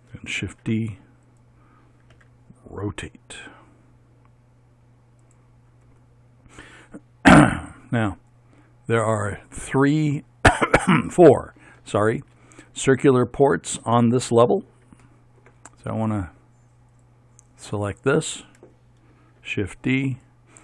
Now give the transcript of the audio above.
And Shift D, rotate. Now, there are four circular ports on this level. So I want to select this, Shift D.